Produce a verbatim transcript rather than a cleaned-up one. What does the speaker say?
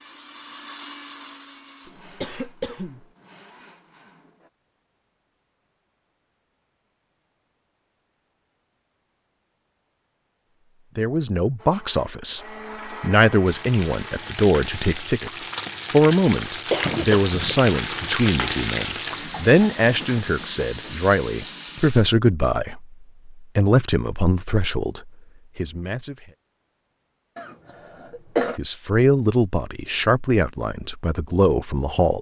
There was no box office. Neither was anyone at the door to take tickets. For a moment, there was a silence between the two men. Then Ashton-Kirk said, dryly, "Professor, goodbye," and left him upon the threshold, his massive head, his frail little body sharply outlined by the glow from the hall.